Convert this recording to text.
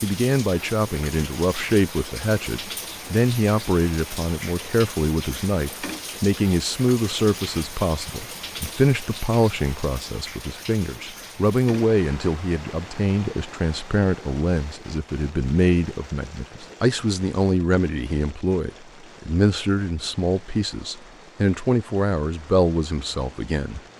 He began by chopping it into rough shape with the hatchet. Then he operated upon it more carefully with his knife, making as smooth a surface as possible. He finished the polishing process with his fingers, rubbing away until he had obtained as transparent a lens as if it had been made of magnificence. Ice was the only remedy he employed, administered in small pieces, and in 24 hours Bell was himself again.